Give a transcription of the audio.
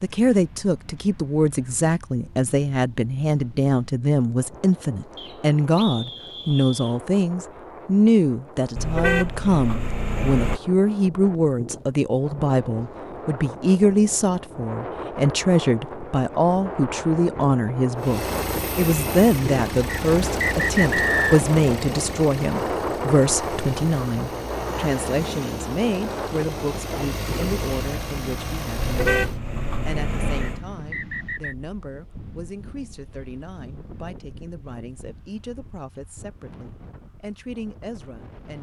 The care they took to keep the words exactly as they had been handed down to them was infinite, and God, who knows all things, knew that a time would come when the pure Hebrew words of the Old Bible would be eagerly sought for and treasured by all who truly honor his book. It was then that the first attempt was made to destroy him. Verse 29. Translation was made where the books grouped in the order in which we have them, and at the same time their number was increased to 39 by taking the writings of each of the prophets separately and treating Ezra and